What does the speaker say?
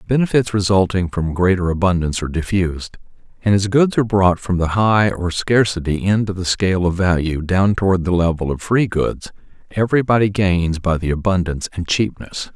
benefits resulting from greater abundance are diffused, and as goods are brought from the high or scarcity end of the scale of value down toward the level of free goods, everybody gains by the abundance and cheapness.